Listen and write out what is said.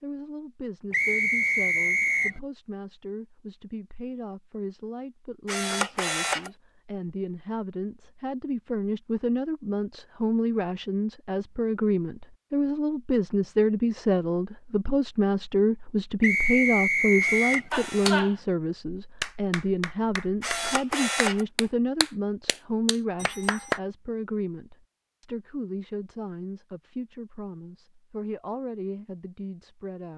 There was a little business there to be settled. The postmaster was to be paid off for his light but lonely services, and the inhabitants had to be furnished with another month's homely rations as per agreement. There was a little business there to be settled. The postmaster was to be paid off for his light but lonely services, and the inhabitants had to be furnished with another month's homely rations as per agreement. Mr. Cooley showed signs of future promise, for he already had the deed spread out.